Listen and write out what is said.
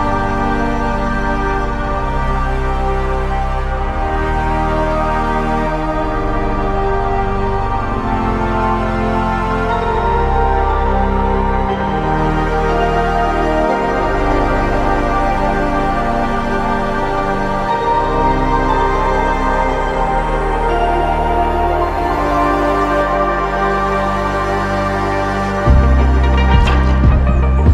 (no speech)